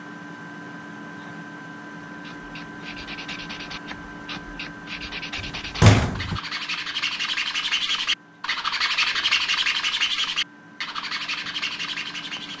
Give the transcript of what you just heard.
(no speech)